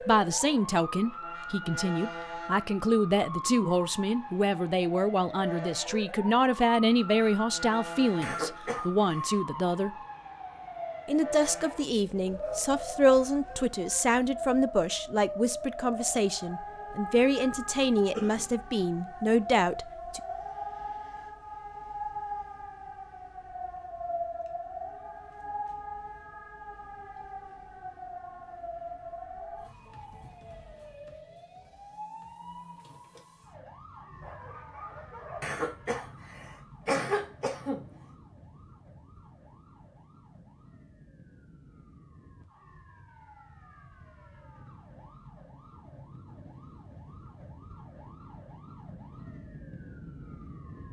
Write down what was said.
By the same token, he continued, I conclude that the two horsemen, whoever they were while under this tree, could not have had any very hostile feelings, the one to the other. In the dusk of the evening, soft thrills and twitters sounded from the bush like whispered conversation, and very entertaining it must have been, no doubt,